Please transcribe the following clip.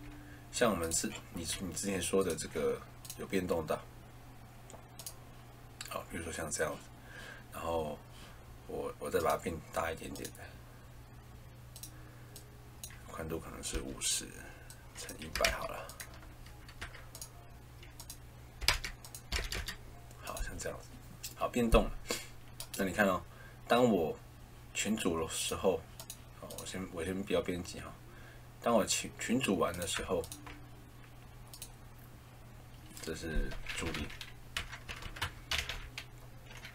像我们你之前说的这个有变动的，好，比如说像这样子，然后我再把它变大一点点的，宽度可能是50乘100好了，好像这样子，好变动了。那你看哦，当我群组的时候，我先不要编辑哈。当我群组完的时候，这是助力。